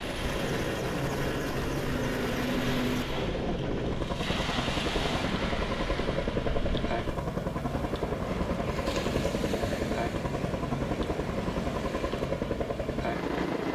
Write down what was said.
(no speech)